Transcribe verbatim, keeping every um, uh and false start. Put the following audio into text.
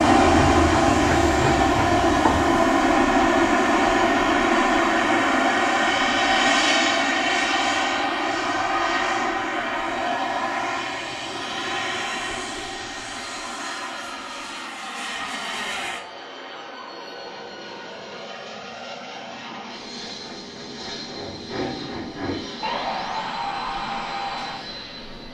(no speech)